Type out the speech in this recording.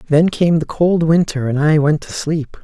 Then came the cold winter, and I went to sleep.